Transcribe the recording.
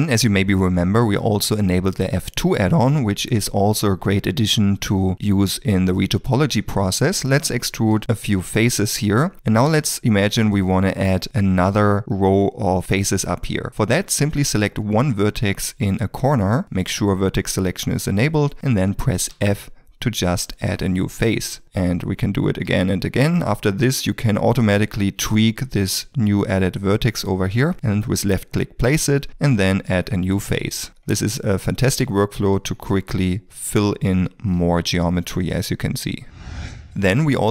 As you maybe remember, we also enabled the F2 add-on, which is also a great addition to use in the retopology process. Let's extrude a few faces here. And now let's imagine we want to add another row of faces up here. For that, simply select one vertex in a corner, make sure vertex selection is enabled, and then press F to just add a new face. And we can do it again and again. After this, you can automatically tweak this new added vertex over here and with left click place it and then add a new face. This is a fantastic workflow to quickly fill in more geometry, as you can see. Then we also